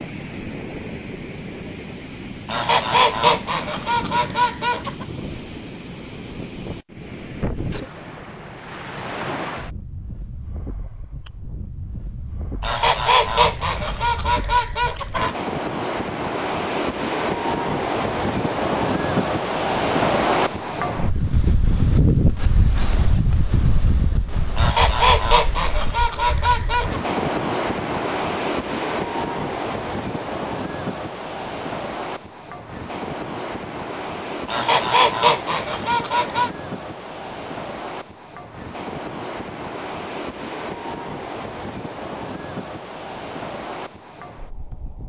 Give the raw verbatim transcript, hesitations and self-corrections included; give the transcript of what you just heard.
(no speech)